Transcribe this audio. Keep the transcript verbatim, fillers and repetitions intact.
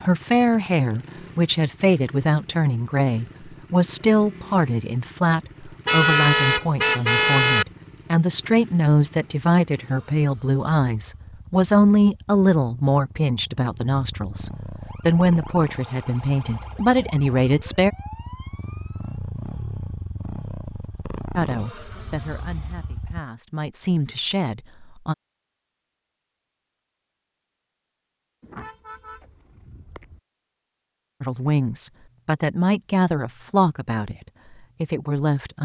Her fair hair, which had faded without turning gray, was still parted in flat, overlapping points on her forehead, and the straight nose that divided her pale blue eyes was only a little more pinched about the nostrils than when the portrait had been painted. But at any rate it spared shadow that her unhappy past might seem to shed on. Wings, but that might gather a flock about it if it were left